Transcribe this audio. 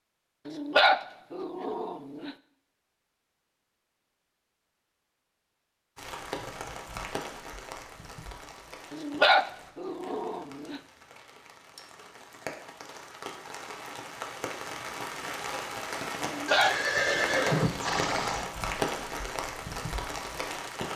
(no speech)